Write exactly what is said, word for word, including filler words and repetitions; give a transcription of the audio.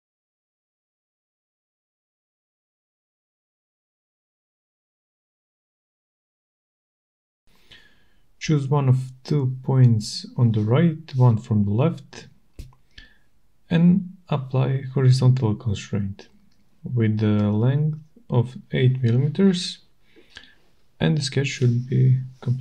Choose one of two points on the right, one from the left, and apply horizontal constraint with the length of eight millimeters, and the sketch should be complete.